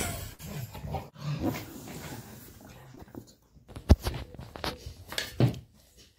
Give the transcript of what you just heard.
(no speech)